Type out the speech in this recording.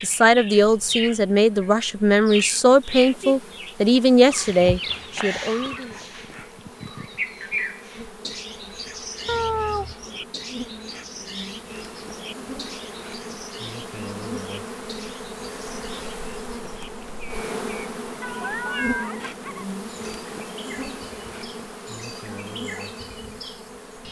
The sight of the old scenes had made the rush of memories so painful that even yesterday she had only been...